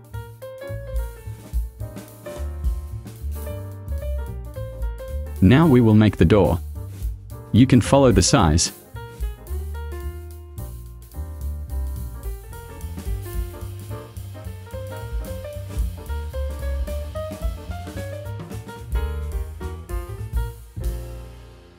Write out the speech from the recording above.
Now we will make the door. You can follow the size.